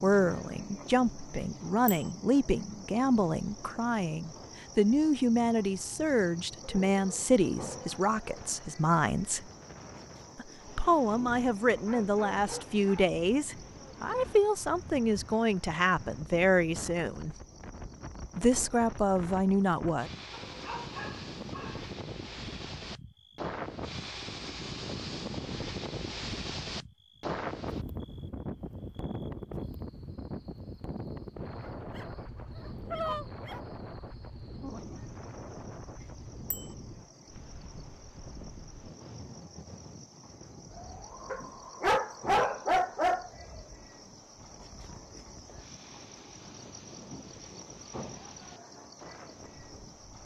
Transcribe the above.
whirling, jumping, running, leaping, gambling, crying. The new humanity surged to man's cities, his rockets, his mines. Poem I have written in the last few days. I feel something is going to happen very soon. This scrap of I knew not what.